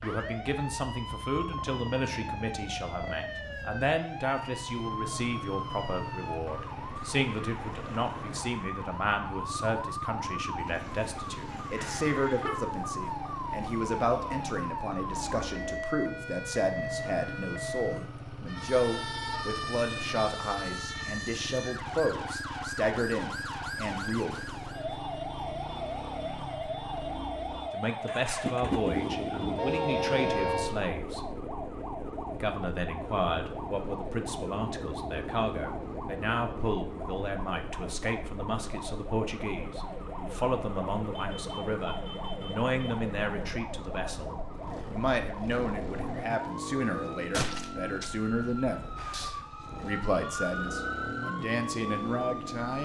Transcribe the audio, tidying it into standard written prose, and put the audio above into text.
You have been given something for food until the military committee shall have met, and then doubtless you will receive your proper reward, seeing that it would not be seemly that a man who has served his country should be left destitute. It savored of flippancy, and he was about entering upon a discussion to prove that sadness had no soul, when Joe, with bloodshot eyes and disheveled clothes, staggered in and reeled. To make the best of our voyage, and would willingly trade here for slaves. The governor then inquired what were the principal articles of their cargo. They now pulled with all their might to escape from the muskets of the Portuguese, and followed them along the banks of the river, annoying them in their retreat to the vessel. You might have known it would have happened sooner or later. Better sooner than never, replied Sadness. I'm dancing in ragtime.